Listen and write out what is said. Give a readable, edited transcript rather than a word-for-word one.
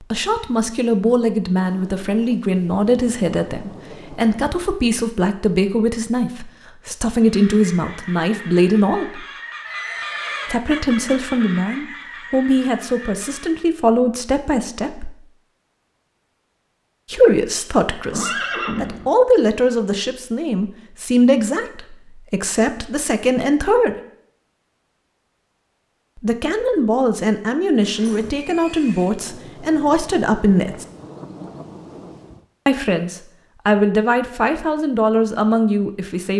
A short, muscular, bow-legged man with a friendly grin nodded his head at them and cut off a piece of black tobacco with his knife, stuffing it into his mouth, knife, blade and all. Separate himself from the man whom he had so persistently followed step by step? Curious, thought Chris, that all the letters of the ship's name seemed exact, except the second and third. The cannon balls and ammunition were taken out in boats and hoisted up in nets. My friends, I will divide $5,000 among you if we save